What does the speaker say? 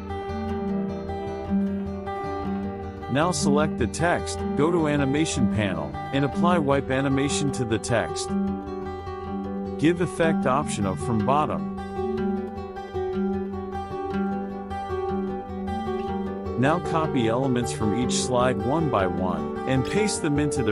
Now select the text, go to Animation panel, and apply Wipe Animation to the text. Give Effect option of from bottom. Now copy elements from each slide one by one, and paste them into the